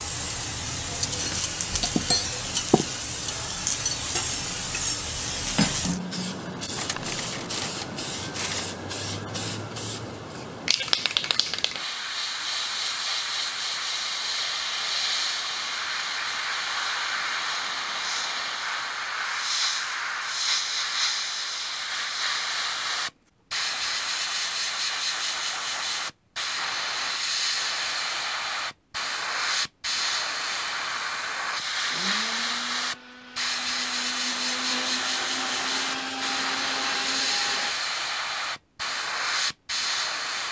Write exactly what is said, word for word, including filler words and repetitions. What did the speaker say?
(no speech)